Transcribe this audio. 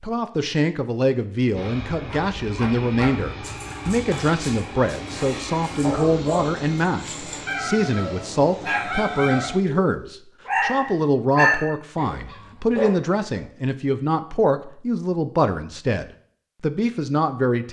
Cut off the shank of a leg of veal and cut gashes in the remainder. Make a dressing of bread, soak soft in cold water and mash. Season it with salt, pepper, and sweet herbs. Chop a little raw pork fine. Put it in the dressing, and if you have not pork, use a little butter instead. The beef is not very